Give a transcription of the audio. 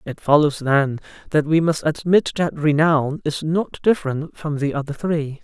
It follows then that we must admit that renown is not different from the other three.